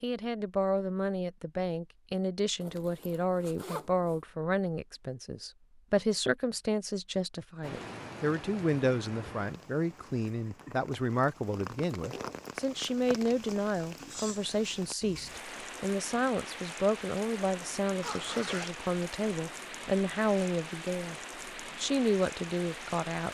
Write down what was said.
He had had to borrow the money at the bank in addition to what he had already borrowed for running expenses. But his circumstances justified it. There were 2 windows in the front, very clean, and that was remarkable to begin with. Since she made no denial, conversation ceased, and the silence was broken only by the sound of her scissors upon the table and the howling of the gale. She knew what to do if caught out.